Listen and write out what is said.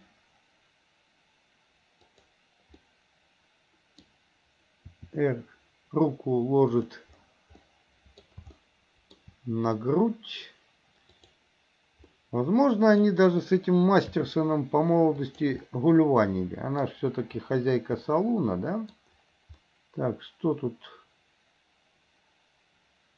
R руку ложит на грудь. Возможно, они даже с этим Мастерсоном по молодости гульванили. Она же все-таки хозяйка салуна, да? Так, что тут?